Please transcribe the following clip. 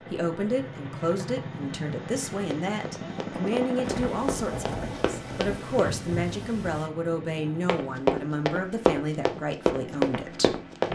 He opened it and closed it and turned it this way and that, commanding it to do all sorts of things. But of course, the magic umbrella would obey no one but a member of the family that rightfully owned it.